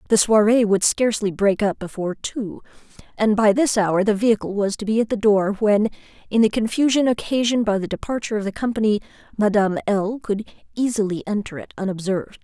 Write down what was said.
The soirée would scarcely break up before 2, and by this hour the vehicle was to be at the door when, in the confusion occasioned by the departure of the company, Madame L. could easily enter it unobserved.